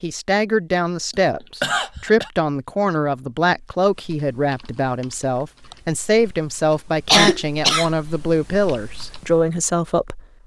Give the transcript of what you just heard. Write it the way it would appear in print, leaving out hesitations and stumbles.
He staggered down the steps, tripped on the corner of the black cloak he had wrapped about himself, and saved himself by catching at one of the blue pillars. Drawing herself up,